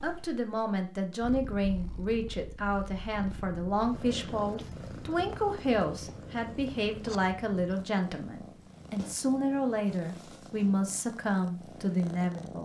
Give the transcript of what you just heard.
Up to the moment that Johnny Green reached out a hand for the long fishpole, Twinkleheels had behaved like a little gentleman, and sooner or later we must succumb to the inevitable.